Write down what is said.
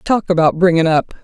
Talk about bringing up